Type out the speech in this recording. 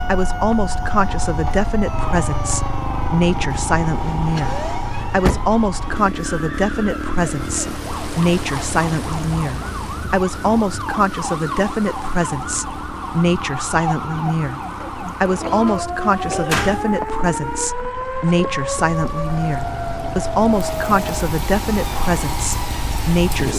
I was almost conscious of a definite presence, nature silently near. I was almost conscious of a definite presence, nature silently near. I was almost conscious of a definite presence, nature silently near. I was almost conscious of a definite presence, nature silently near. I was almost conscious of a definite presence, nature